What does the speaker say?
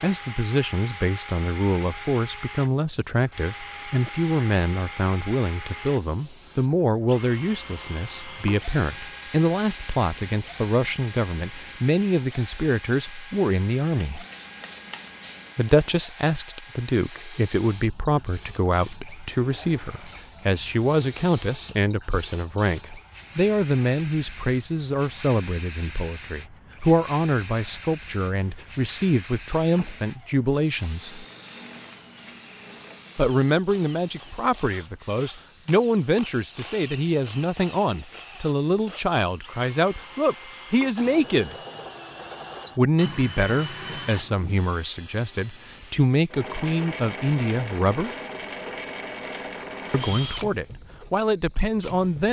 As the positions based on the rule of force become less attractive and fewer men are found willing to fill them, the more will their uselessness be apparent. In the last plots against the Russian government, many of the conspirators were in the army. The Duchess asked the Duke if it would be proper to go out to receive her, as she was a countess and a person of rank. They are the men whose praises are celebrated in poetry, who are honored by sculpture and received with triumphant jubilations. But remembering the magic property of the clothes, no one ventures to say that he has nothing on, till a little child cries out, "Look, he is naked!" Wouldn't it be better, as some humorists suggested, to make a Queen of India rubber? They're going toward it, while it depends on them